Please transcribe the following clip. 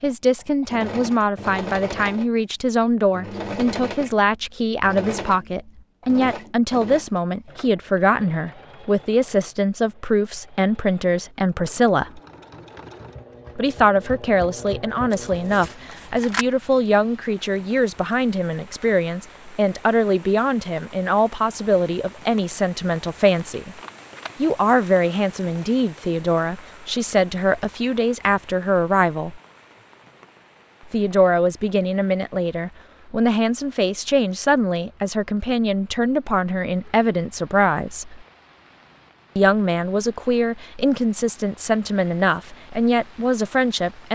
His discontent was modified by the time he reached his own door and took his latchkey out of his pocket. And yet, until this moment, he had forgotten her, with the assistance of proofs and printers and Priscilla. But he thought of her carelessly and honestly enough, as a beautiful young creature years behind him in experience, and utterly beyond him in all possibility of any sentimental fancy. "You are very handsome indeed, Theodora," she said to her a few days after her arrival. Theodora was beginning a minute later, when the handsome face changed suddenly as her companion turned upon her in evident surprise. The young man was a queer, inconsistent sentiment enough, and yet was a friendship,